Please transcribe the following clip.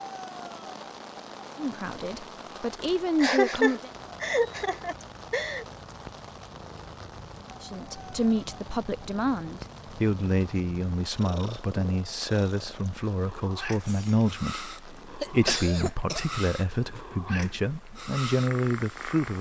Crowded, but even the accommodation to meet the public demand. The old lady only smiles, but any service from Flora calls forth an acknowledgement, it being a particular effort of good nature, and generally the fruit of